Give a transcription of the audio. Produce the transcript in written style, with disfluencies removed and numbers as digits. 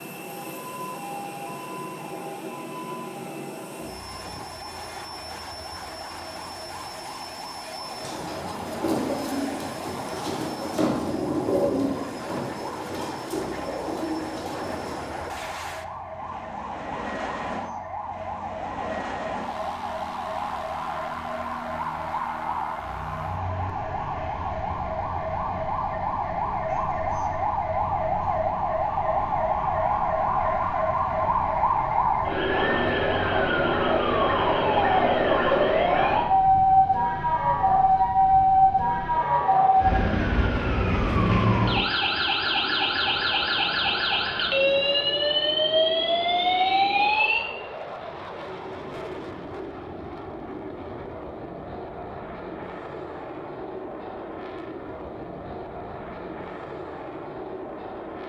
(no speech)